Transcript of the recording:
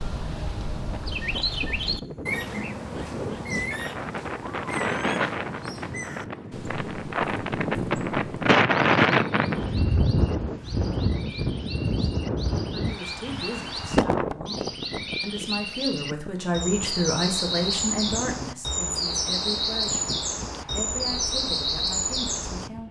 My feeler with which I reach through isolation and darkness, it sees every pleasure, every activity that my fingers encounter.